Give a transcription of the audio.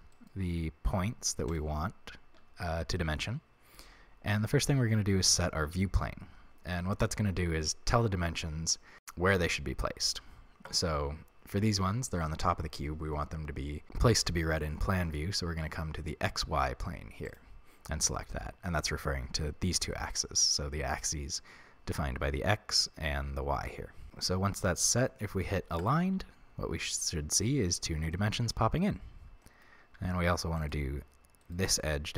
the points that we want to dimension. And the first thing we're going to do is set our view plane. And what that's going to do is tell the dimensions where they should be placed. So for these ones, they're on the top of the cube. We want them to be placed to be read in plan view, so we're going to come to the XY plane here and select that. And that's referring to these two axes, so the axes defined by the X and the Y here. So once that's set, if we hit aligned, what we should see is 2 new dimensions popping in. And we also want to do this edge